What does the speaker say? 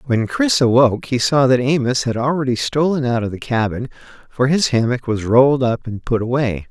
When Chris awoke, he saw that Amos had already stolen out of the cabin, for his hammock was rolled up and put away.